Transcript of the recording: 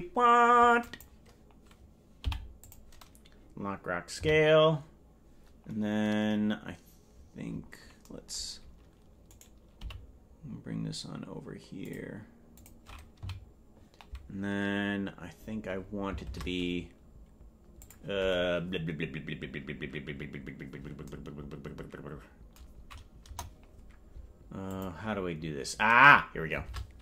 Lock, rock, scale. And then I think let's bring this on over here. And then I think I want it to be how do I do this? Ah, here we go.